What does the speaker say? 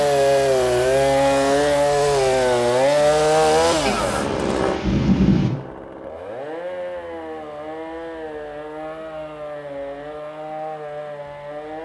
(no speech)